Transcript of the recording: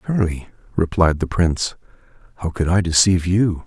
"Hurry," replied the prince. "How could I deceive you?